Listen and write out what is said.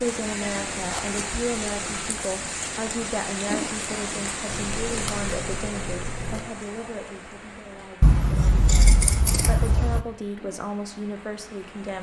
in America and the few American people argued that American citizens had been really harmed at the dangers and had deliberately taken their lives. But the terrible deed was almost universally condemned.